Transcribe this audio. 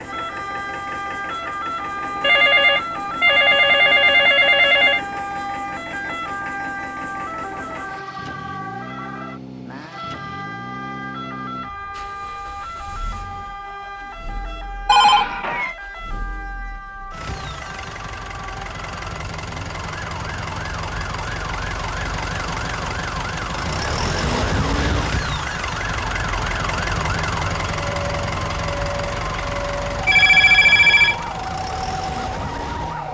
(no speech)